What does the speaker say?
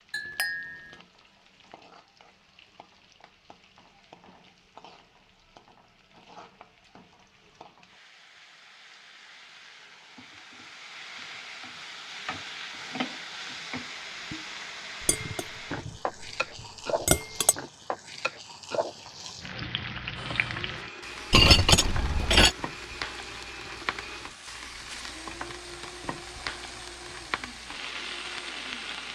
(no speech)